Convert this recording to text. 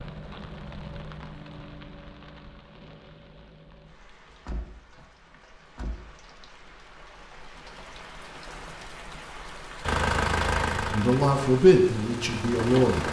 And Allah forbid that it should be a war.